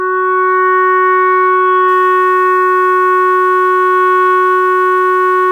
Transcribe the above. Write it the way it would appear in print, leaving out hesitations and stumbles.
(no speech)